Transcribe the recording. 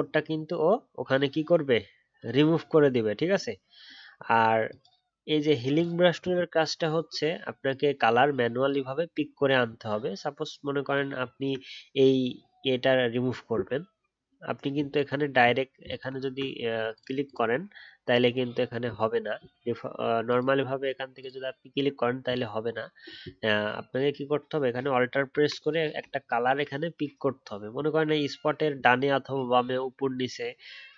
কোডটা কিন্তু ও ওখানে কি করবে, রিমুভ করে দিবে। ঠিক আছে, আর এই যে হিলিং ব্রাশ টুলের কাজটা হচ্ছে আপনাকে কালার ম্যানুয়ালি ভাবে পিক করে আনতে হবে। সাপোজ মনে করেন আপনি এটা রিমুভ করবেন, আপনি কিন্তু এখানে ডাইরেক্ট এখানে যদি ক্লিক করেন তাহলে কিন্তু এখানে হবে না। নরমালি ভাবে এখান থেকে যদি আপনি ক্লিক করেন তাহলে হবে না। আপনাকে কি করতে হবে, এখানে অল্টার প্রেস করে একটা কালার এখানে পিক করতে হবে। মনে করেন এই স্পটের ডানে অথবা বামে উপর নিচে